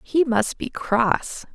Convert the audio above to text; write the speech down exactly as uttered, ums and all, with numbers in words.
He must be cross.